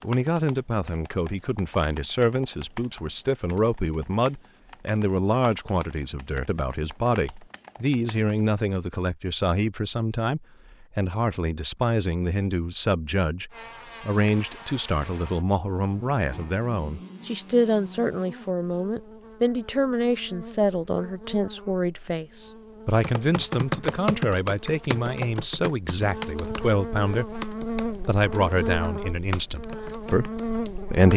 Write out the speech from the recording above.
But when he got into Pathankote he couldn't find his servants, his boots were stiff and ropey with mud, and there were large quantities of dirt about his body. These, hearing nothing of the Collector Sahib for some time, and heartily despising the Hindu sub-judge, arranged to start a little Mohurrum riot of their own. She stood uncertainly for a moment, then determination settled on her tense, worried face. But I convinced them to the contrary by taking my aim so exactly with a 12-pounder that I brought her down in an instant. And